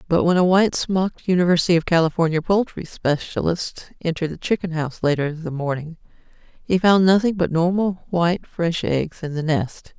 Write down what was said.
But when a white-smocked University of California poultry specialist entered the chicken house later in the morning, he found nothing but normal, white, fresh eggs in the nest.